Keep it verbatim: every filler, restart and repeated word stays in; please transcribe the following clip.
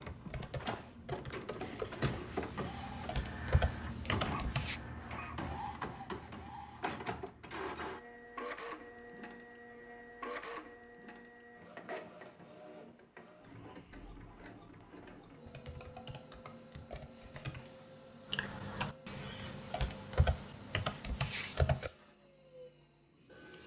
(no speech)